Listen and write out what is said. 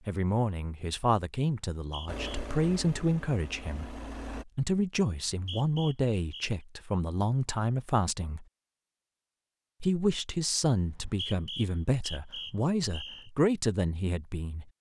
Every morning his father came to the lodge to praise and to encourage him, and to rejoice in one more day checked from the long time of fasting. He wished his son to become even better, wiser, greater than he had been,